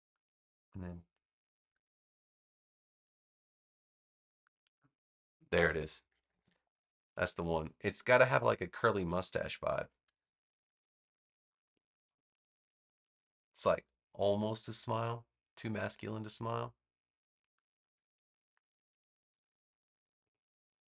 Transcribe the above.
And then there it is. That's the one. It's got to have like a curly mustache vibe. It's like almost a smile, too masculine to smile.